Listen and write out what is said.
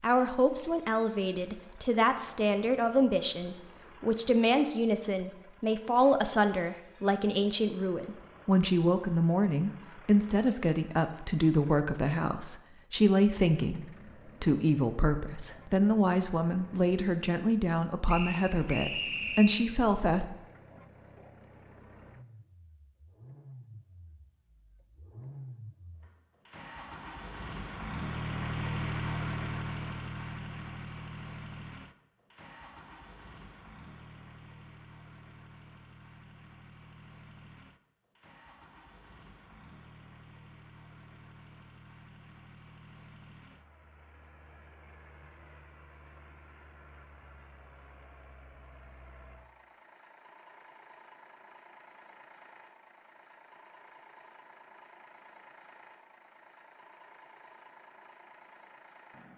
Our hopes, when elevated to that standard of ambition, which demands unison, may fall asunder like an ancient ruin. When she woke in the morning, instead of getting up to do the work of the house, she lay thinking, to evil purpose. Then the wise woman laid her gently down upon the heather bed, and she fell fast.